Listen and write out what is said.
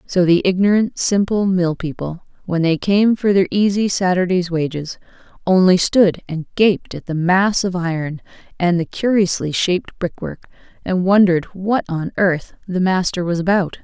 So the ignorant, simple mill people, when they came for their easy Saturday's wages, only stood and gaped at the mass of iron and the curiously shaped brickwork, and wondered what on earth the master was about.